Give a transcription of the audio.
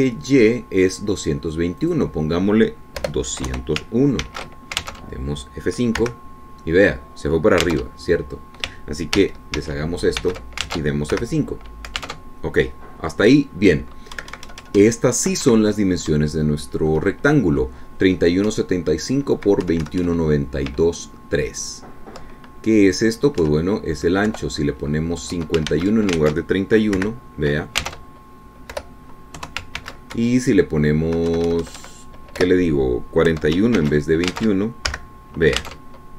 Y es 221, pongámosle 201. Demos F5 y vea, se fue para arriba, ¿cierto? Así que deshagamos esto y demos F5. Ok, hasta ahí bien. Estas sí son las dimensiones de nuestro rectángulo, 3175 por 2192.3. ¿Qué es esto? Pues bueno, es el ancho. Si le ponemos 51 en lugar de 31, vea. Y si le ponemos, ¿qué le digo? 41 en vez de 21, vea.